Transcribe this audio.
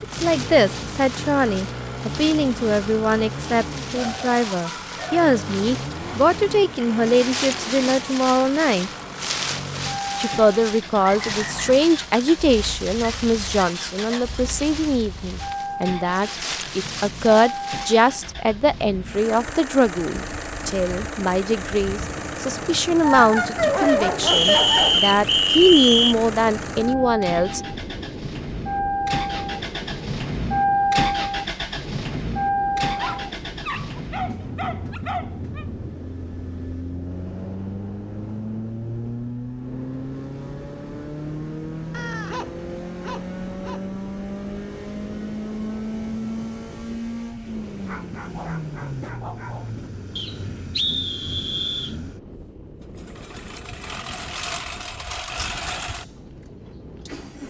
It's like this, said Charlie, appealing to everyone except the driver. Here's me. Got to take in her ladyship's dinner tomorrow night. She further recalled the strange agitation of Miss Johnson on the preceding evening, and that it occurred just at the entry of the dragoon, till by degrees suspicion amounted to conviction that he knew more than anyone else